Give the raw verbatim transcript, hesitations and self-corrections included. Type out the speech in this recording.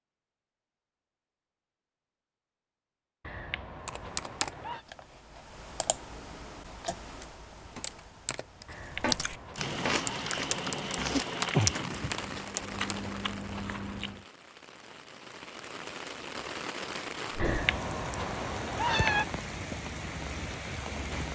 (no speech)